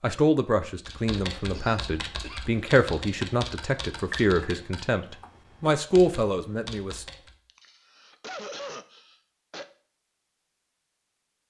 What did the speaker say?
I stole the brushes to clean them from the passage, being careful he should not detect it for fear of his contempt. My schoolfellows met me with